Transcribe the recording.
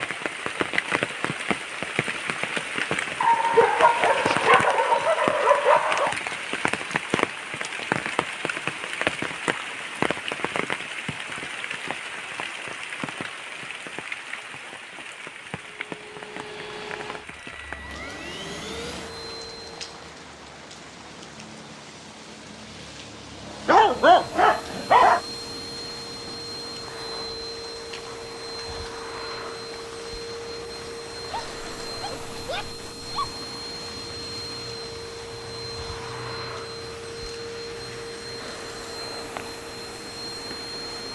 (no speech)